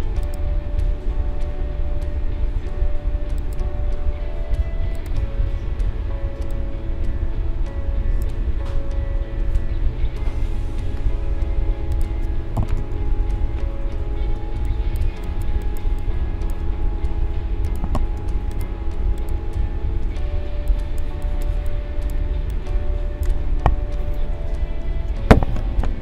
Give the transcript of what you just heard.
(no speech)